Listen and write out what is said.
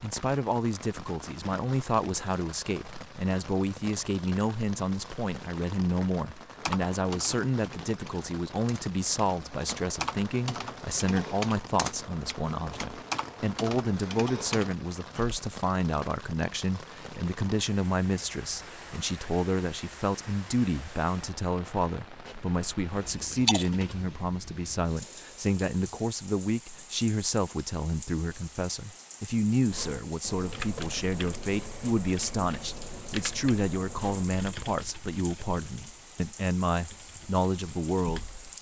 In spite of all these difficulties, my only thought was how to escape, and as Boethius gave me no hint on this point, I read him no more, and as I was certain that the difficulty was only to be solved by stress of thinking, I centered all my thoughts on this one object. An old and devoted servant was the first to find out our connection and the condition of my mistress, and she told her that she felt in duty bound to tell her father, but my sweetheart succeeded in making her promise to be silent, saying that in the course of the week she herself would tell him through her confessor. If you knew, sir, what sort of people shared your fate, you would be astonished. It's true that you are called a man of parts, but you will pardon me, and my knowledge of the world